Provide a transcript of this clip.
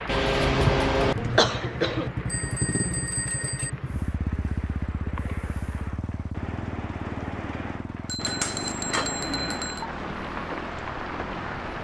(no speech)